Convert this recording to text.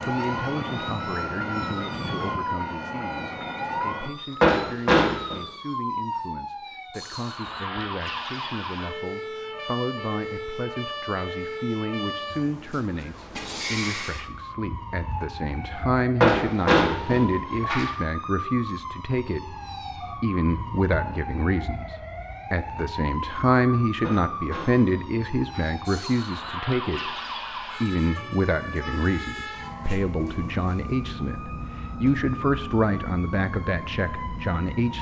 From the intelligent operator using it to overcome disease, a patient experiences a soothing influence that causes a relaxation of the muscles, followed by a pleasant, drowsy feeling which soon terminates in refreshing sleep. At the same time, he should not be offended if his bank refuses to take it, even without giving reasons. At the same time, he should not be offended if his bank refuses to take it, even without giving reasons. Payable to John H. Smith. You should first write on the back of that check, John H.